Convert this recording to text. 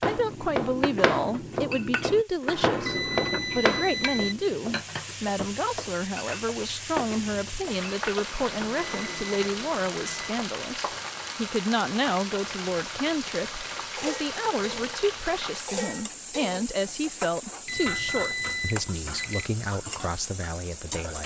I don't quite believe it all. It would be too delicious. But a great many do. Madame Goesler, however, was strong in her opinion that the report in reference to Lady Laura was scandalous. He could not now go to Lord Cantrip, as the hours were too precious to him, and, as he felt, too short. His niece, looking out across the valley at the daylight,